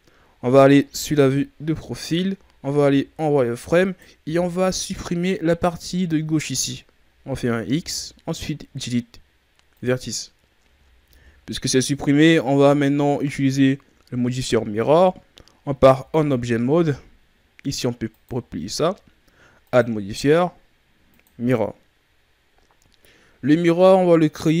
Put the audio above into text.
On va aller sur la vue de profil, on va aller en wireframe et on va supprimer la partie de gauche ici. On fait un X, ensuite delete vertice. Puisque c'est supprimé, on va maintenant utiliser le modifier mirror. On part en objet mode. Ici, on peut replier ça. Add modifier, mirror. Le mirror, on va le créer